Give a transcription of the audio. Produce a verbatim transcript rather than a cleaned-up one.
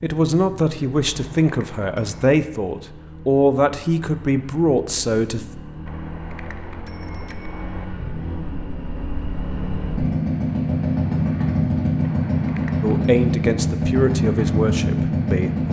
It was not that he wished to think of her as they thought, or that he could be brought so to th- aimed against the purity of his worship, b.